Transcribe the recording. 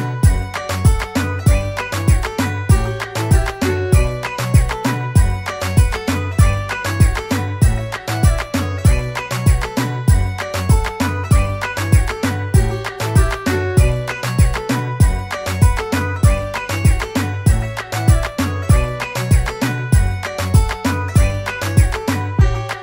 (no speech)